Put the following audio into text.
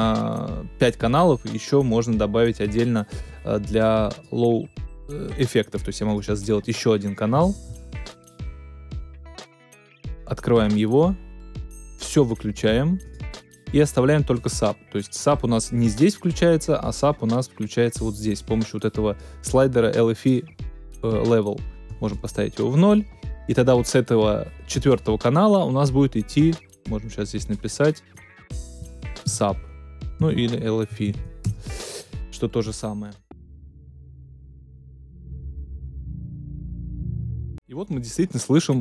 5 каналов еще можно добавить отдельно для low эффектов. То есть я могу сейчас сделать еще один канал. Открываем его. Все выключаем. И оставляем только SAP. То есть SAP у нас не здесь включается, а SAP у нас включается вот здесь. С помощью вот этого слайдера LFE Level. Можем поставить его в 0. И тогда вот с этого 4-го канала у нас будет идти, можем сейчас здесь написать, SAP. Ну или LFE. Что то же самое. И вот мы действительно слышим